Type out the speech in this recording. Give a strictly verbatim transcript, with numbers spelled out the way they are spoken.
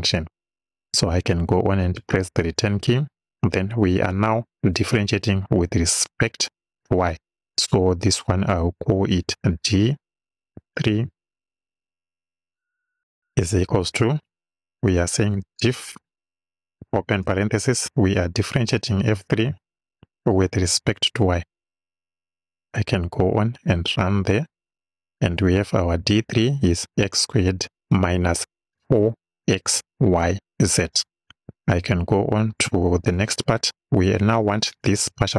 function. So I can go on and press the return key. Then we are now differentiating with respect to y. So this one I'll call it d three is equals to, we are saying diff, open parenthesis, we are differentiating f three with respect to y. I can go on and run there, and we have our d three is x squared minus four x y z. I can go on to the next part. We now want this partial